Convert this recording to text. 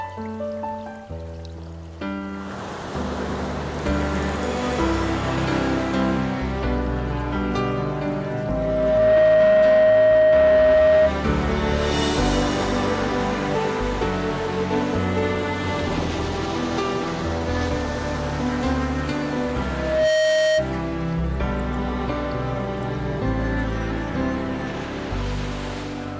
(no speech)